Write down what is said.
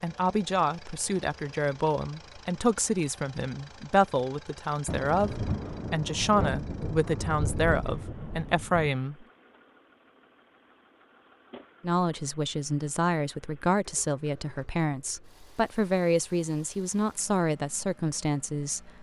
And Abijah pursued after Jeroboam, and took cities from him, Bethel with the towns thereof, and Jeshanah with the towns thereof, and Ephraim. Acknowledged his wishes and desires with regard to Sylvia to her parents, but for various reasons he was not sorry that circumstances